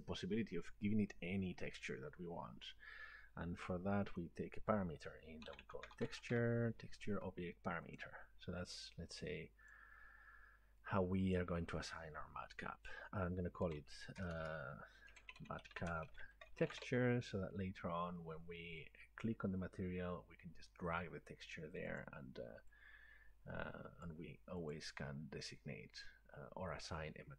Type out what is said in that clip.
possibility of giving it any texture that we want. And for that, we take a parameter in that we call it texture object parameter. So that's, let's say, how we are going to assign our matcap. I'm going to call it matcap texture, so that later on when we click on the material, we can just drag the texture there, and we always can designate or assign a